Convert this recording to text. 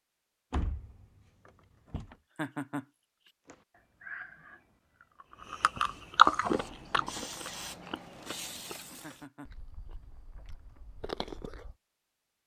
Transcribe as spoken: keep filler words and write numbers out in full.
(no speech)